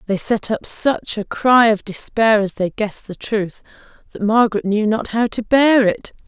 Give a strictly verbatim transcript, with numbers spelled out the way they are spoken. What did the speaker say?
They set up such a cry of despair as they guessed the truth that Margaret knew not how to bear it.